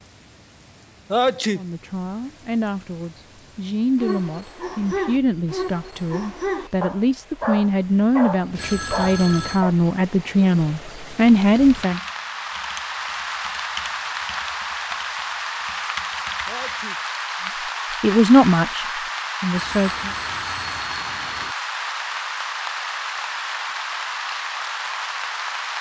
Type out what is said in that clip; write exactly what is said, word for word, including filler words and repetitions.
On the trial and afterwards, Jeanne de Lamotte impudently stuck to it that at least the Queen had known about the trick played on the Cardinal at the Trianon, and had in fact it was not much, and was so